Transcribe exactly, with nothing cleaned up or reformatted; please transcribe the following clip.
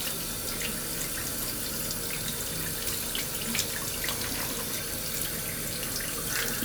(no speech)